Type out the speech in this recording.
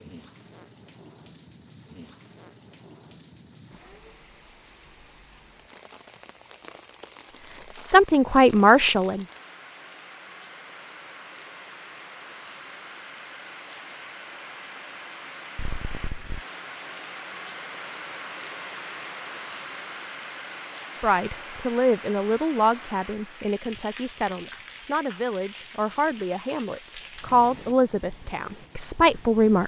Something quite marshalling. Bride, to live in a little log cabin in a Kentucky settlement, not a village or hardly a hamlet, called Elizabethtown. Spiteful remark.